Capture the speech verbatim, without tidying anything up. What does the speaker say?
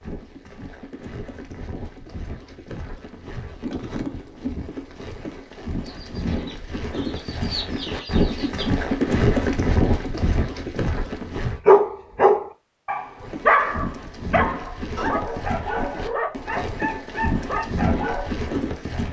(no speech)